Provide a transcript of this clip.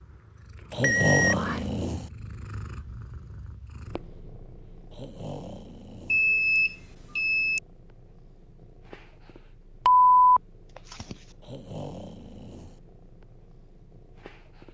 (no speech)